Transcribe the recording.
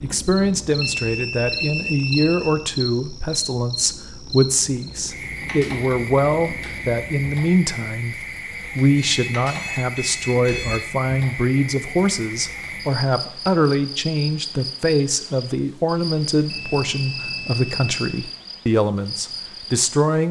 Experience demonstrated that in a year or two pestilence would cease. It were well that in the meantime we should not have destroyed our fine breeds of horses, or have utterly changed the face of the ornamented portion of the country. The elements, destroying